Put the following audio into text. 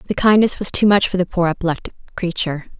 The kindness was too much for the poor uplifted creature.